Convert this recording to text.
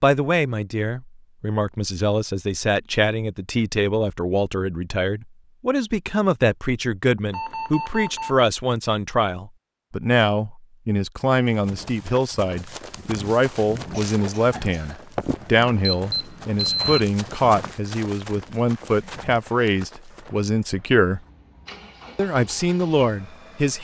"By the way, my dear," remarked Mrs. Ellis as they sat chatting at the tea table after Walter had retired, "what has become of that preacher Goodman, who preached for us once on trial?" But now, in his climbing on the steep hillside, his rifle was in his left hand, downhill, and his footing, caught as he was with one foot half raised, was insecure. "I've seen the Lord. His